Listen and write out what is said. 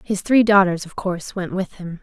His 3 daughters, of course, went with him.